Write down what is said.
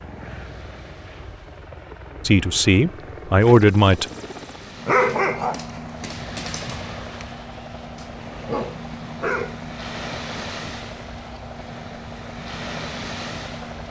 C2C. I ordered my...